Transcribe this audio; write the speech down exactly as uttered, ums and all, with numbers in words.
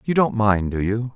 You don't mind, do you?